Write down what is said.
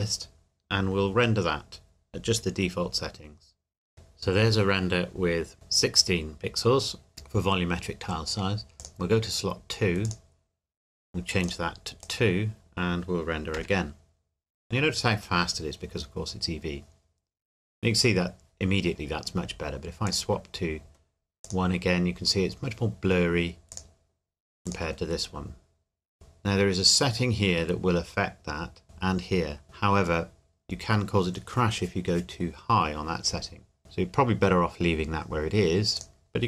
list, and we'll render that at just the default settings. So there's a render with 16 pixels for volumetric tile size. We'll go to slot 2, we'll change that to 2, and we'll render again. And you notice how fast it is because of course it's EV. You can see that immediately that's much better, but if I swap to 1 again, you can see it's much more blurry compared to this one. Now there is a setting here that will affect that, and here. However, you can cause it to crash if you go too high on that setting. So you're probably better off leaving that where it is, but you